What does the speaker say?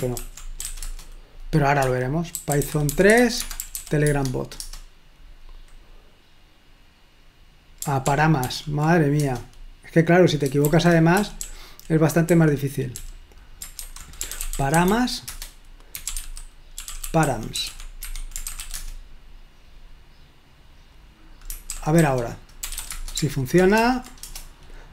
Pero ahora lo veremos. Python 3, Telegram bot. Para más, madre mía. Es que claro, si te equivocas además, es bastante más difícil. Params. A ver ahora. Si funciona.